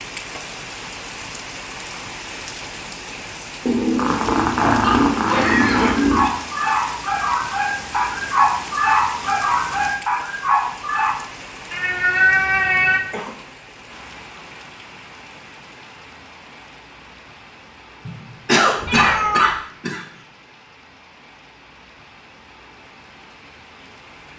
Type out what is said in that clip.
(no speech)